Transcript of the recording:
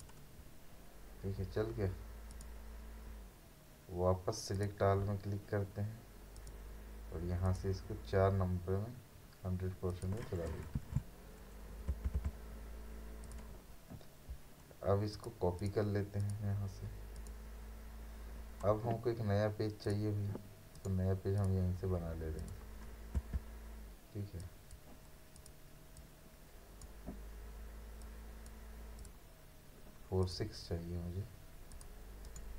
ठीक है, चल गया। वापस सिलेक्ट ऑल में क्लिक करते हैं और यहाँ से इसको 4 नंबर में 100% में चला देते हैं। अब इसको कॉपी कर लेते हैं यहाँ से। अब हमको एक नया पेज चाहिए भैया, तो नया पेज हम यहीं से बना ले रहे हैं। ठीक है, फोर 6 चाहिए मुझे।